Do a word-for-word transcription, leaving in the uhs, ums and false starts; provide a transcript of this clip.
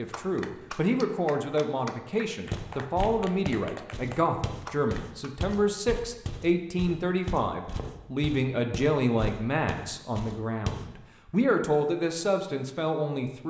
if true, but he records without modification the fall of a meteorite at Gotham, Germany, September sixth, eighteen thirty-five, leaving a jelly-like mass on the ground. We are told that this substance fell only three